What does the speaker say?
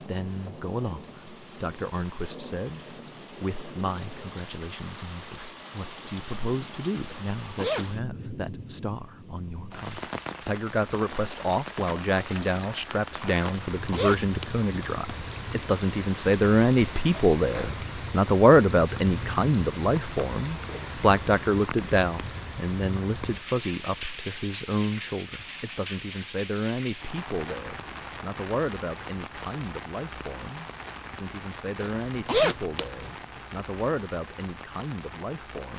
"Then go along," Dr. Arnquist said, "with my congratulations and gifts. What do you propose to do now that you have that star on your card?" Tiger got the request off while Jack and Dal strapped down for the conversion to Koenig drive. "It doesn't even say there are any people there. Not a word about any kind of life form." Black Doctor looked at Dal, and then lifted Fuzzy up to his own shoulder. "It doesn't even say there are any people there. Not a word about any kind of life form. It doesn't even say there are any people there. Not a word about any kind of life form."